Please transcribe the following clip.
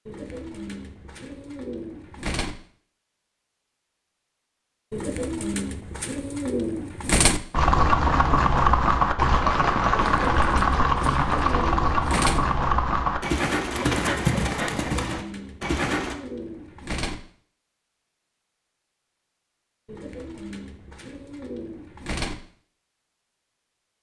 (no speech)